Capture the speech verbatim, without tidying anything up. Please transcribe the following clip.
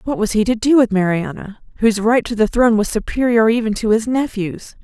What was he to do with Mariana, whose right to the throne was superior even to his nephew's?